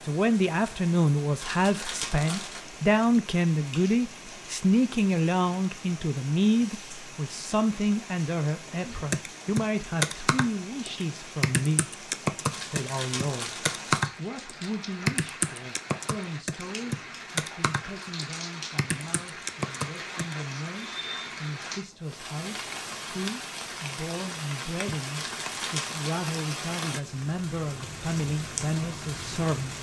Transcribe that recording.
When the afternoon was half spent, down came the goody, sneaking along into the mead with something under her apron. "You might have 3 wishes from me," said our Lord. "What would you wish for?" Throwing stones had been taken down from the mouth of the nurse in his sister's house, who, born and bred in it, was rather regarded as a member of the family than as a servant.